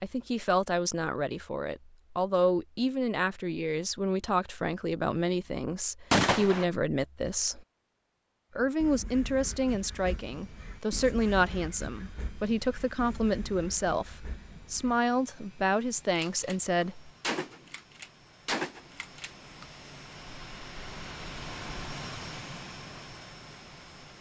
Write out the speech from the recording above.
I think he felt I was not ready for it. Although, even in after years, when we talked frankly about many things, he would never admit this. Irving was interesting and striking, though certainly not handsome, but he took the compliment to himself, smiled, bowed his thanks, and said,